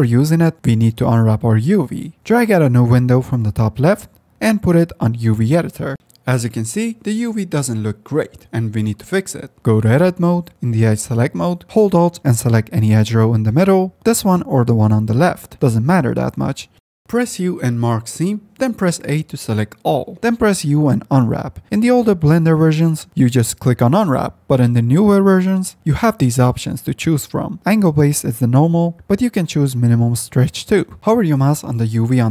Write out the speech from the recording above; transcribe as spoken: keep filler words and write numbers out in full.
For using it, we need to unwrap our U V. Drag out a new window from the top left and put it on U V editor. As you can see, the U V doesn't look great and we need to fix it. Go to edit mode, in the edge select mode, hold alt and select any edge row in the middle, this one or the one on the left, doesn't matter that much. Press U and mark seam, then press A to select all, then press U and unwrap. In the older Blender versions, you just click on unwrap, but in the newer versions, you have these options to choose from. Angle base is the normal, but you can choose minimum stretch too. Hover your mouse on the U V on